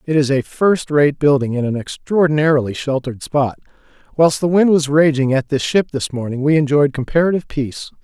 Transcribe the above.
It is a first-rate building in an extraordinarily sheltered spot. Whilst the wind was raging at this ship this morning, we enjoyed comparative peace.